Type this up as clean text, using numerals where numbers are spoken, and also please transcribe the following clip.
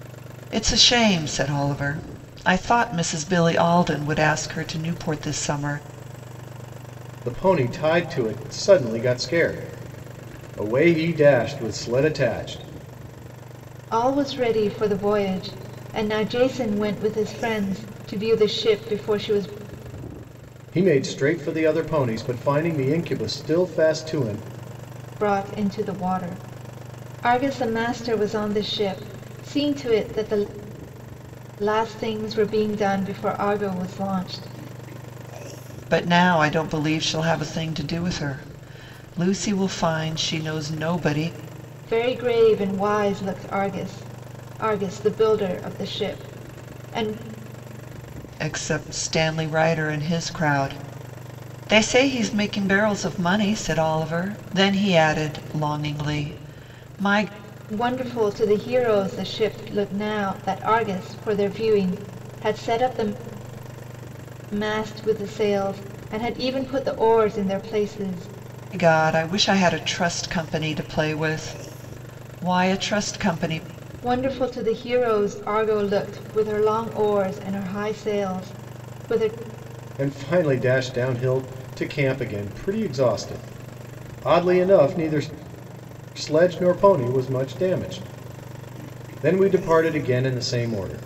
"It's a shame," said Oliver. "I thought Mrs. Billy Alden would ask her to Newport this summer." The pony tied to it suddenly got scared. Away he dashed with sled attached. All was ready for the voyage, and now Jason went with his friends to view the ship before she was... He made straight for the other ponies, but finding the Incubus still fast to him, brought into the water. Argus the master was on the ship, seeing to it that the last things were being done before Argo was launched. But now I don't believe she'll have a thing to do with her. Lucy will find she knows nobody. Very grave and wise looked Argus the builder of the ship, and except Stanley Ryder and his crowd. "They say he's making barrels of money," said Oliver. Then he added, longingly, "My..." Wonderful to the heroes the ship looked now that Argus, for their viewing, had set up the mast with the sails, and had even put the oars in their places. God, I wish I had a trust company to play with. Why a trust company? Wonderful to the heroes Argo looked, with her long oars and her high sails, with her... And finally dashed downhill to camp again, pretty exhausted. Oddly enough, neither sledge nor pony was much damaged. Then we departed again in the same order.